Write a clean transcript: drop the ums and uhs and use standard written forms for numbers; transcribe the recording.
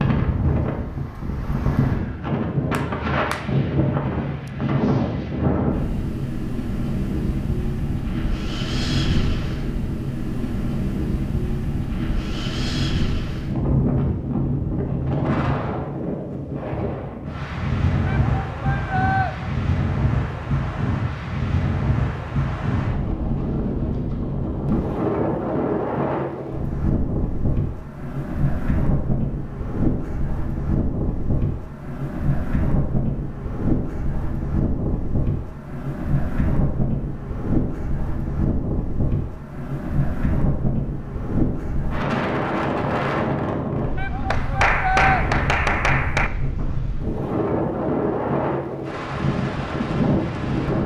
(no speech)